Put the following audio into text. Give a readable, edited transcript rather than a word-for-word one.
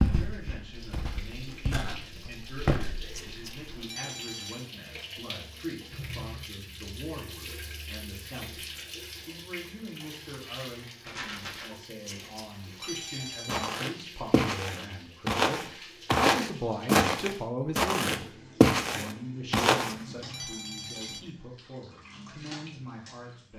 Your mention of the name Enoch in earlier days is that the average white man's blood creeps across the war word and the establishment. In reviewing Mr. Arendt essay on Christian evidences, popular and critical, he is obliged to follow his lead. When the sharing such clues as he put forward commands my heart's